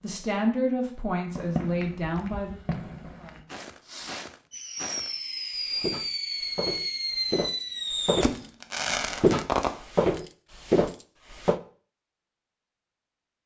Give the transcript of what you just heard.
The standard of points as laid down by the